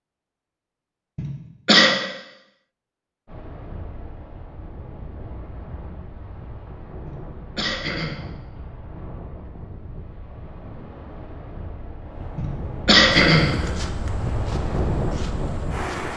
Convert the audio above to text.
(no speech)